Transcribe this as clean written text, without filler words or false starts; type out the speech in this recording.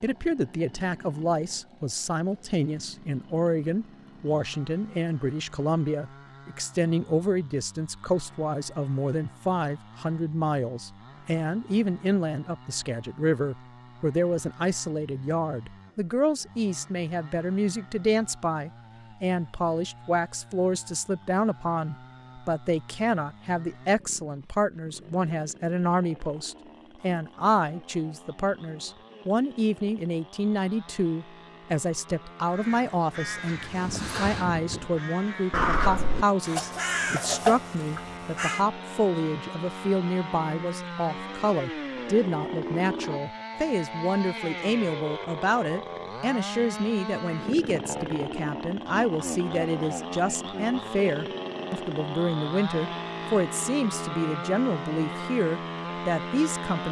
It appeared that the attack of lice was simultaneous in Oregon, Washington, and British Columbia, extending over a distance coastwise of more than 500 miles, and even inland up the Skagit River, where there was an isolated yard. The girls east may have better music to dance by and polished wax floors to slip down upon, but they cannot have the excellent partners one has at an army post, and I choose the partners. One evening in 1892, as I stepped out of my office and cast my eyes toward one group of hop houses, it struck me that the hop foliage of a field nearby was off color, did not look natural. Fay is wonderfully amiable about it, and assures me that when he gets to be a captain, I will see that it is just and fair, comfortable during the winter, for it seems to be the general belief here that these companies